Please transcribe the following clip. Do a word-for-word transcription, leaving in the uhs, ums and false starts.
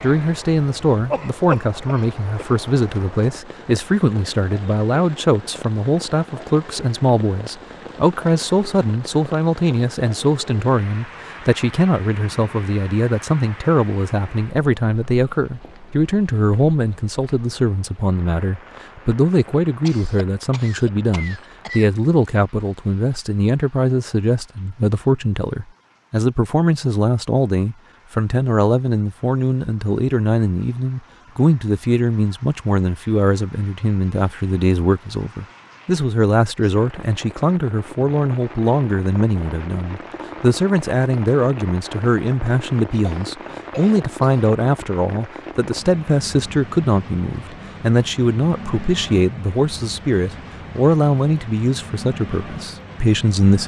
During her stay in the store, the foreign customer making her first visit to the place is frequently started by loud shouts from the whole staff of clerks and small boys. Outcries so sudden, so simultaneous, and so stentorian that she cannot rid herself of the idea that something terrible is happening every time that they occur. She returned to her home and consulted the servants upon the matter, but though they quite agreed with her that something should be done, they had little capital to invest in the enterprises suggested by the fortune-teller. As the performances last all day, from ten or eleven in the forenoon until eight or nine in the evening, going to the theatre means much more than a few hours of entertainment after the day's work is over. This was her last resort, and she clung to her forlorn hope longer than many would have done, the servants adding their arguments to her impassioned appeals, only to find out after all that the steadfast sister could not be moved, and that she would not propitiate the horse's spirit or allow money to be used for such a purpose. Patience in this